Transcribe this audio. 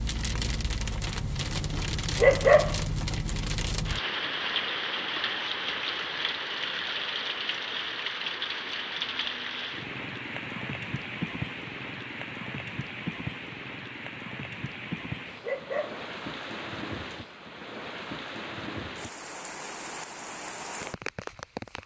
(no speech)